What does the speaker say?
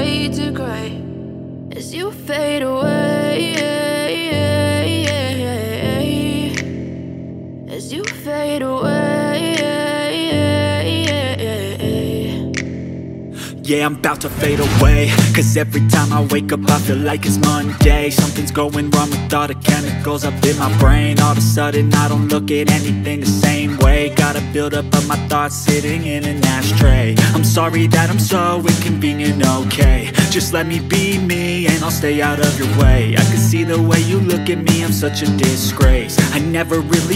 fade to grey as you fade away, as you fade away. Yeah, I'm about to fade away, cause every time I wake up I feel like it's Monday. Something's going wrong with all the chemicals up in my brain. All of a sudden I don't look at anything the same way. Gotta build up of my thoughts sitting in an ashtray. I'm sorry that I'm so inconvenient, okay? Just let me be me and I'll stay out of your way. I can see the way you look at me, I'm such a disgrace. I never really